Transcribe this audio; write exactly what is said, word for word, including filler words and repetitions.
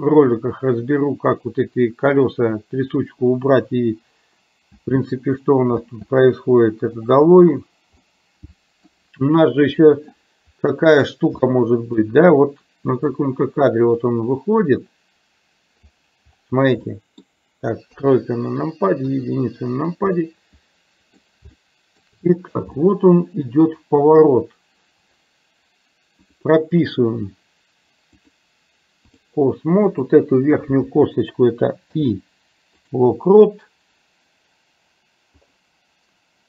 роликах разберу, как вот эти колеса, трясучку убрать и, в принципе, что у нас тут происходит. Это долой. У нас же еще какая штука может быть, да, вот на каком-то кадре вот он выходит. Смотрите, так, тройка на нампаде, единица на нампаде. Итак, вот он идет в поворот. Прописываем космод, вот эту верхнюю косточку, это и локрот.